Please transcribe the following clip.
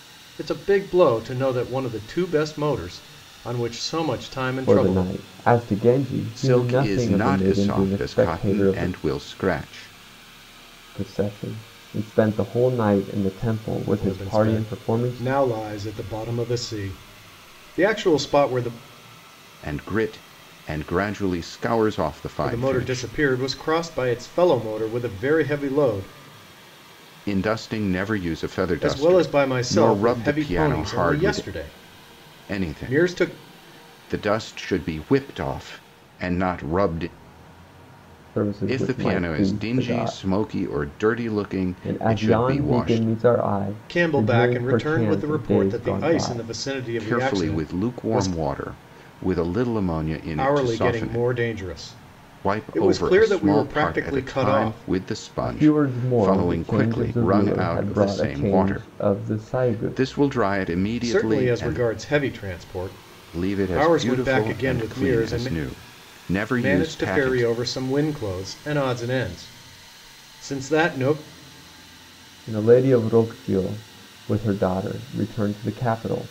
It's a big blow to know that one of the two best motors, on which so much time and trouble... As to Genji, silk is not as soft as cotton and will scratch. Procession, and spent the whole night in the temple with his party and performance. Now lies at the bottom of the sea. The actual spot where the... and grit, and gradually scours off the five. The motor disappeared was crossed by its fellow motor with a very heavy load. In dusting, never use a feather duster. As well as by myself, nor rub the piano hard yesterday. Anything. Mears took... The dust should be whipped off, and not rubbed. If the piano is dingy, smoky, or dirty looking, it should be washed. Campbell back and returned with the report that the ice in the vicinity of the accident carefully with lukewarm water, with a little ammonia in it to soften getting more dangerous. Wipe over a small part at a time with the sponge, following quickly wrung out of the same water. This will dry it immediately. Certainly as regards heavy transport. Leave it as beautiful and clean as new. Never use managed to ferry over some wind clothes and odds and ends. Since that, nope. And the Lady of Rokugyo, with her daughter, returned to the capital